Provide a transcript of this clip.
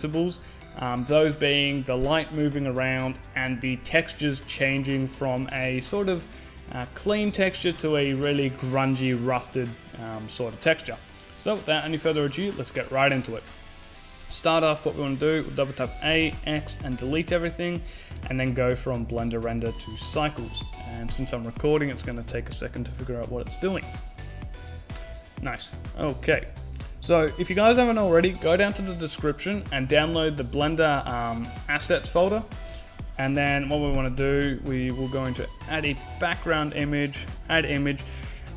principles, those being the light moving around and the textures changing from a sort of clean texture to a really grungy, rusted sort of texture. So without any further ado, let's get right into it. Start off, what we want to do, we'll double tap A, X, and delete everything, and then go from Blender Render to Cycles. And since I'm recording, it's going to take a second to figure out what it's doing. Nice. Okay. So if you guys haven't already, go down to the description and download the Blender Assets folder. And then what we want to do, we will go into Add a Background Image, Add Image.